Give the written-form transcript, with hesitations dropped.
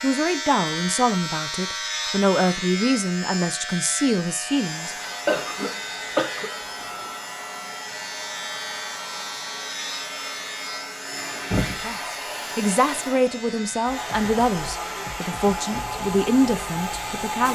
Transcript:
He was very dull and solemn about it, for no earthly reason unless to conceal his feelings. Exasperated with himself and with others, with the fortunate, with the indifferent, with the callous.